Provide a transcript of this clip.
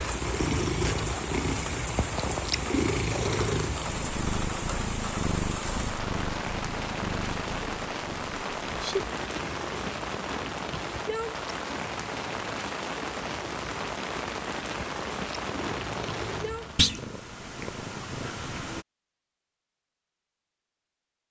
(no speech)